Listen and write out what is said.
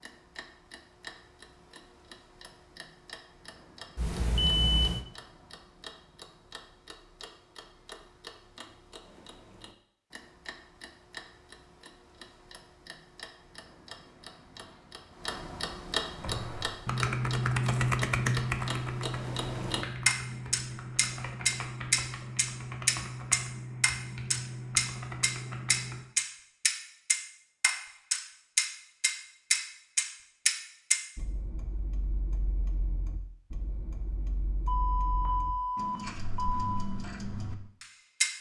(no speech)